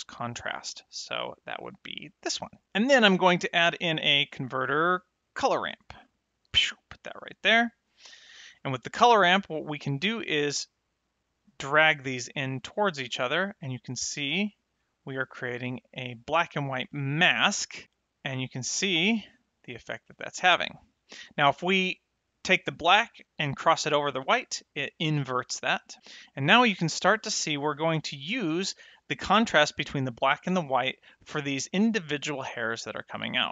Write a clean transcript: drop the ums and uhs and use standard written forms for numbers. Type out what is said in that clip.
contrast. So that would be this one. And then I'm going to add in a converter color ramp. Put that right there. And with the color ramp, what we can do is drag these in towards each other, and you can see we are creating a black and white mask, and you can see the effect that that's having. Now, if we take the black and cross it over the white, it inverts that. And now you can start to see we're going to use the contrast between the black and the white for these individual hairs that are coming out.